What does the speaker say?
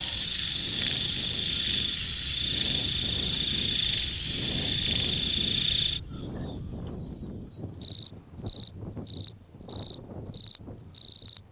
(no speech)